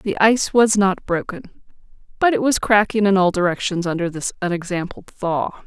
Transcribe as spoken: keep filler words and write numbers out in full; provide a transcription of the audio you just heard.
The ice was not broken, but it was cracking in all directions under this unexampled thaw.